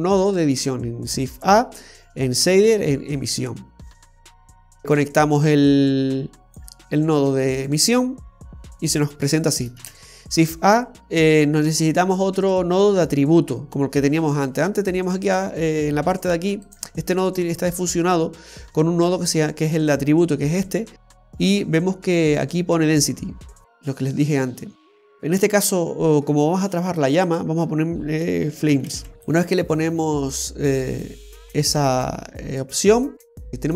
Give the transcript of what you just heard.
nodo de edición en Shift A, en Shader, en emisión. Conectamos el nodo de emisión y se nos presenta así. Shift A, nos necesitamos otro nodo de atributo, como el que teníamos antes. Antes teníamos aquí en la parte de aquí, este nodo está fusionado con un nodo que es el de atributo, que es este. Y vemos que aquí pone Density, lo que les dije antes. En este caso, como vamos a trabajar la llama, vamos a poner Flames. Una vez que le ponemos esa opción, tenemos